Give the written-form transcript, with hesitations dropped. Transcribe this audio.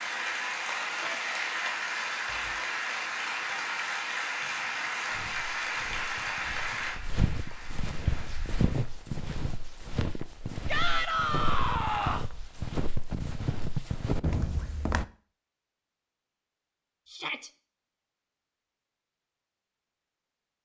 Shit!